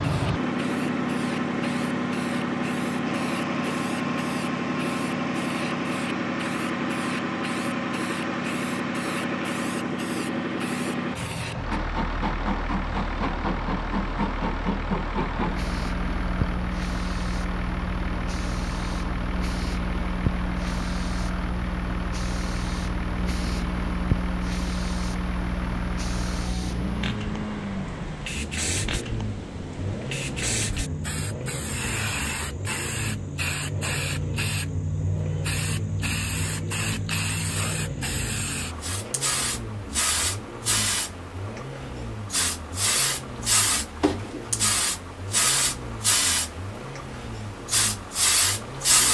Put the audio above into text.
(no speech)